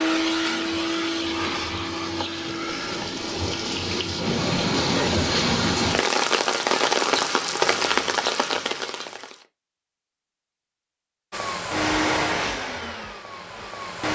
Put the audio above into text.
(no speech)